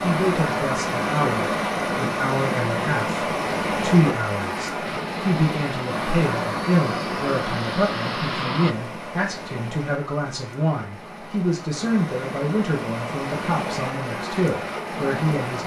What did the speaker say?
He waited just an hour and a half, 2 hours. He began to look pale and ill, whereupon the butler, who came in, asked him to have a glass of wine. He was discerned there by Winterbourne from the copse on the next hill, where he and his